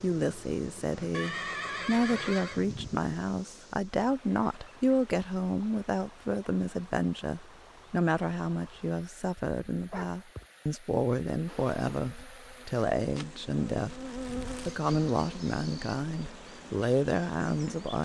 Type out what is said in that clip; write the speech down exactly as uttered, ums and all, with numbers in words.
"Ulysses," said he, "now that you have reached my house, I doubt not you will get home without further misadventure, no matter how much you have suffered in the past. Henceforward and forever, till age and death, the common lot of mankind lay their hands upon